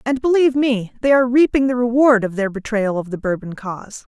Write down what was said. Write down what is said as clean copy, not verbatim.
And believe me, they are reaping the reward of their betrayal of the Bourbon cause.